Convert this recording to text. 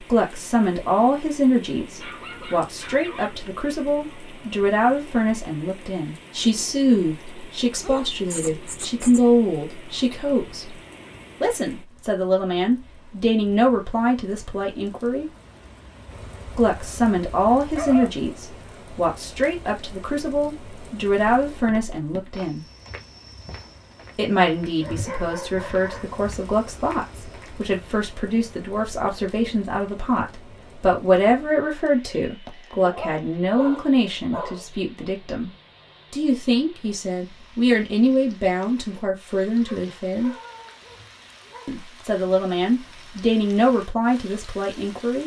Gluck summoned all his energies, walked straight up to the crucible, drew it out of the furnace, and looked in. She soothed, she expostulated, she condoled, she coaxed. "Listen," said the little man, deigning no reply to this polite inquiry. Gluck summoned all his energies, walked straight up to the crucible, drew it out of the furnace, and looked in. It might indeed be supposed to refer to the course of Gluck's thoughts, which had first produced the dwarf's observations out of the pot, but whatever it referred to, Gluck had no inclination to dispute the dictum. "Do you think," he said, "we are in any way bound to inquire further into the affair?" said the little man, deigning no reply to this polite inquiry.